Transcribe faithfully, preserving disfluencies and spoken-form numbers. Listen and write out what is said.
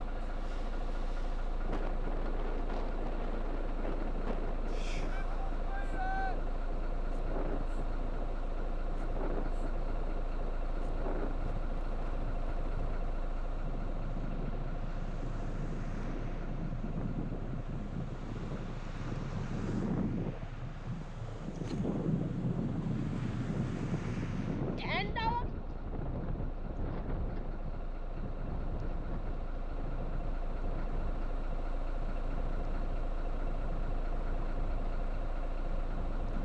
(no speech)